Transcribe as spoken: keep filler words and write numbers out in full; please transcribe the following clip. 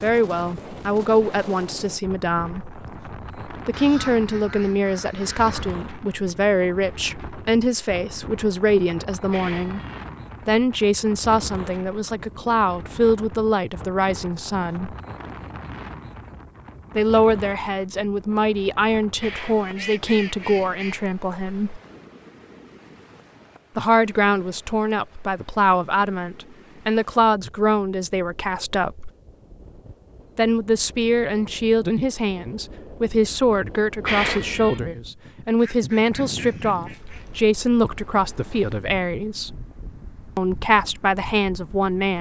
Very well, I will go at once to see Madame." The king turned to look in the mirrors at his costume, which was very rich, and his face, which was radiant as the morning. Then Jason saw something that was like a cloud filled with the light of the rising sun. They lowered their heads, and with mighty, iron-tipped horns they came to gore and trample him. The hard ground was torn up by the plow of adamant, and the clods groaned as they were cast up. Then with the spear and shield in his hands, with his sword girt across his shoulders, and with his mantle stripped off, Jason looked across the field of Ares. Cast by the hands of one man.